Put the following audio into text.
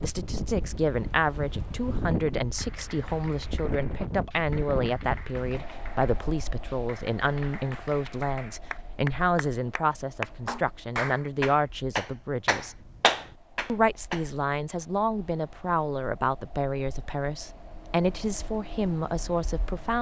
The statistics give an average of 260 homeless children picked up annually at that period by the police patrols in unenclosed lands, in houses in process of construction, and under the arches of the bridges. Who writes these lines has long been a prowler about the barriers of Paris, and it is for him a source of profound